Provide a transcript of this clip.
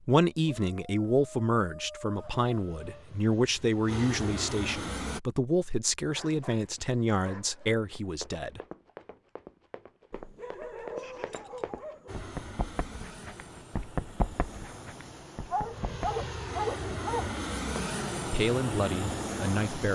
One evening, a wolf emerged from a pine wood near which they were usually stationed, but the wolf had scarcely advanced 10 yards ere he was dead. Pale and bloody, a knife-bearer